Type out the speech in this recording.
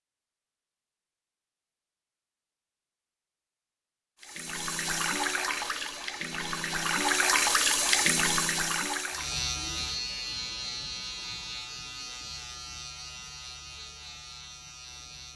(no speech)